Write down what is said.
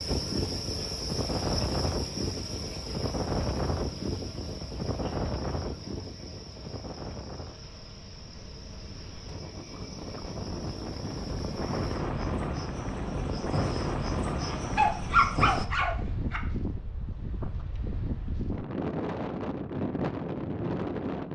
(no speech)